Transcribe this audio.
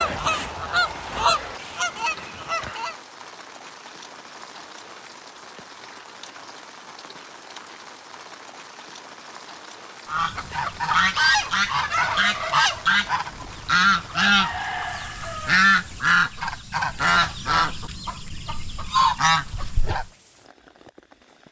(no speech)